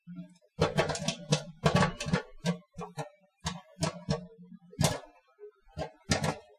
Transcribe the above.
(no speech)